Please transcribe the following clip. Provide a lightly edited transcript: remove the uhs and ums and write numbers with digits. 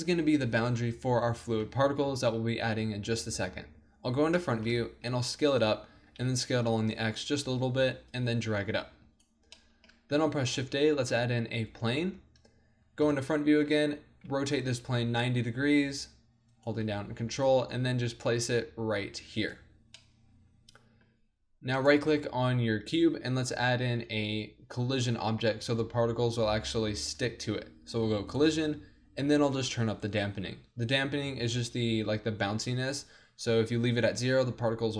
is going to be the boundary for our fluid particles that we'll be adding in just a second. I'll go into front view and I'll scale it up and then scale it along the X just a little bit and then drag it up. Then I'll press Shift A, let's add in a plane. Go into front view again, rotate this plane 90 degrees, holding down Control, and then just place it right here. Now right click on your cube and let's add in a collision object so the particles will actually stick to it. So we'll go collision and then I'll just turn up the dampening. The dampening is just the bounciness. So if you leave it at 0, the particles will